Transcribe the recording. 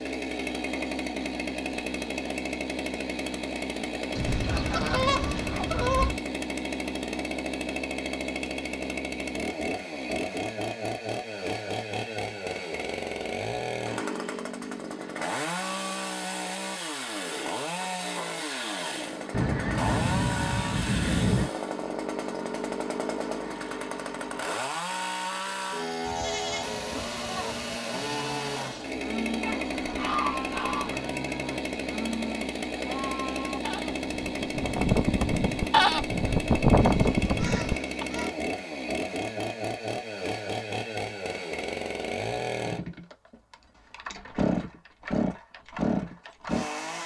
(no speech)